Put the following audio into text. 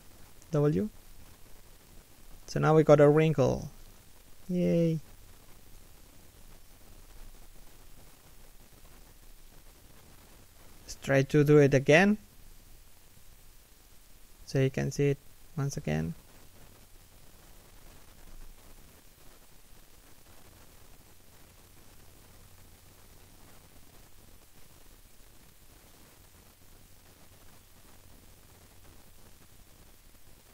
W. So now we got a wrinkle. Yay. Let's try to do it again. So you can see it once again.